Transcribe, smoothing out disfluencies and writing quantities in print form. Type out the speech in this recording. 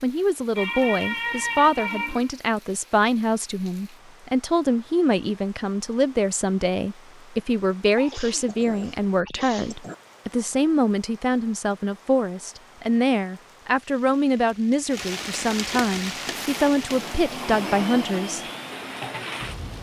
When he was a little boy, his father had pointed out this fine house to him, and told him he might even come to live there some day, if he were very persevering and worked hard. At the same moment he found himself in a forest, and there, after roaming about miserably for some time, he fell into a pit dug by hunters.